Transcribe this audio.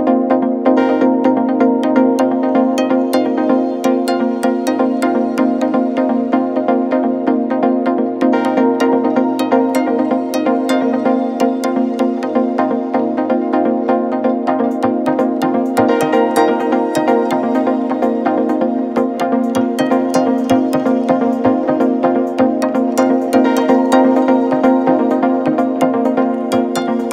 (no speech)